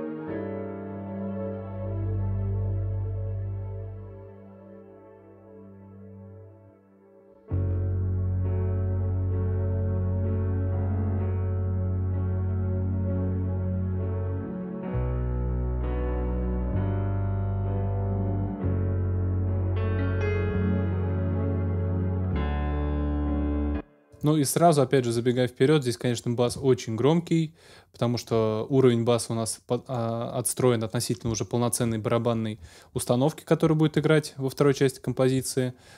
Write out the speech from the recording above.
Ну и сразу, опять же, забегая вперед, здесь, конечно, бас очень громкий, потому что уровень баса у нас отстроен относительно уже полноценной барабанной установки, которая будет играть во второй части композиции.